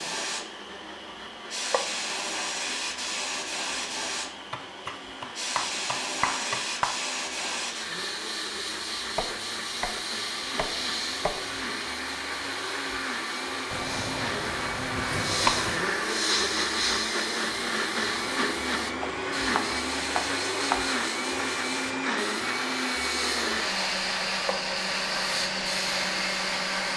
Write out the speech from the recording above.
(no speech)